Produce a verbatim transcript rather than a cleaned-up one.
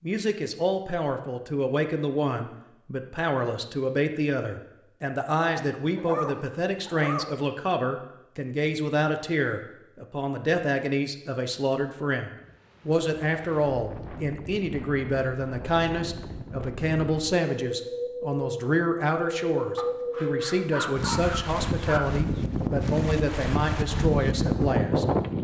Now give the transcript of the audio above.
Music is all powerful to awaken the one, but powerless to abate the other, and the eyes that weep over the pathetic strains of Lochaber can gaze without a tear upon the death agonies of a slaughtered friend. Was it, after all, in any degree better than the kindness of the cannibal savages on those drear outer shores, who received us with such hospitality, but only that they might destroy us at last?